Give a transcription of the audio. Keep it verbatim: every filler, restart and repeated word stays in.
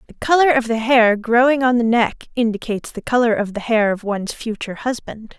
The color of the hair growing on the neck indicates the color of the hair of one's future husband.